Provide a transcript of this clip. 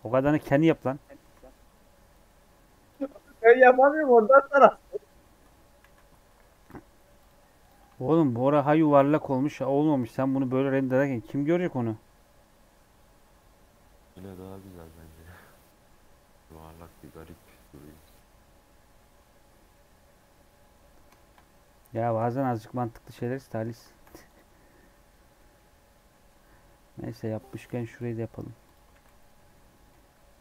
O kadarını kendi yap lan. Ben yapamıyorum oradan sana. Oğlum bu ara ha yuvarlak olmuş ha olmamış. Sen bunu böyle render ederken kim görecek onu? Yine daha güzel bence. Yuvarlak bir garip duruyor. Ya bazen azıcık mantıklı şeyler isterliyiz. Neyse yapmışken şurayı da yapalım.